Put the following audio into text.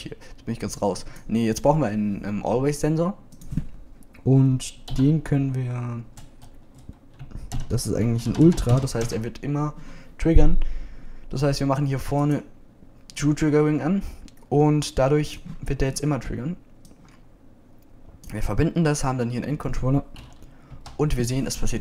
Okay, jetzt bin ich ganz raus. Ne, jetzt brauchen wir einen Always-Sensor. Und den können wir... Das ist eigentlich ein Ultra, das heißt, er wird immer triggern. Das heißt, wir machen hier vorne True Triggering an. Und dadurch wird der jetzt immer triggern. Wir verbinden das, haben dann hier einen Endcontroller. Und wir sehen, es passiert